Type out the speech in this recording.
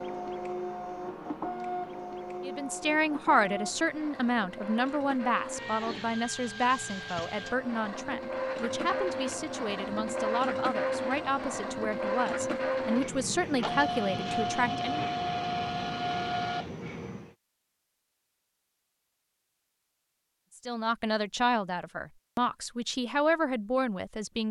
He had been staring hard at a certain amount of No. 1 Bass bottled by Messrs. Bass & Co. at Burton-on-Trent, which happened to be situated amongst a lot of others right opposite to where he was, and which was certainly calculated to attract anyone. Still knock another child out of her. Mox, which he, however, had borne with as being